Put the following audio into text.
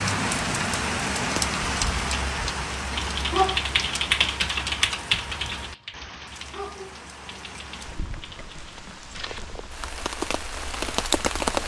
(no speech)